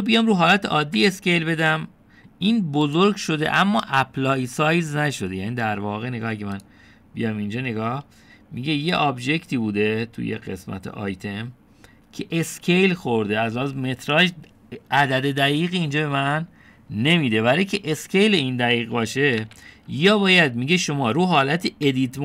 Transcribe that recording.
بیام رو حالت عادی اسکیل بدم این بزرگ شده اما اپلای سایز نشده. یعنی در واقع نگاه که من بیام اینجا نگاه میگه یه آبجکتی بوده توی یه قسمت آیتم که اسکیل خورده، از لحاظ متراژ عدد دقیق اینجا به من نمیده. برای که اسکیل این دقیق باشه یا باید میگه شما رو حالت ادیت